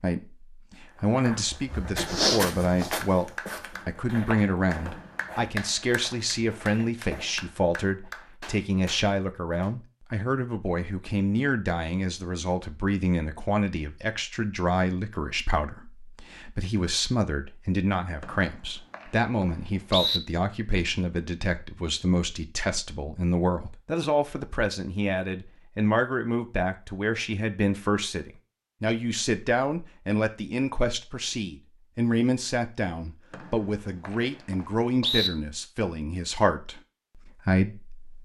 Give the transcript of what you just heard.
I wanted to speak of this before, but I couldn't bring it around. I can scarcely see a friendly face, she faltered, taking a shy look around. I heard of a boy who came near dying as the result of breathing in a quantity of extra dry licorice powder. But he was smothered and did not have cramps. That moment he felt that the occupation of a detective was the most detestable in the world. That is all for the present, he added, and Margaret moved back to where she had been first sitting. Now you sit down and let the inquest proceed. And Raymond sat down, but with a great and growing bitterness filling his heart.